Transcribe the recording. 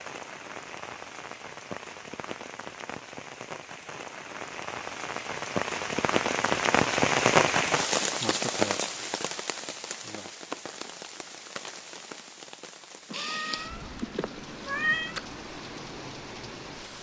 (no speech)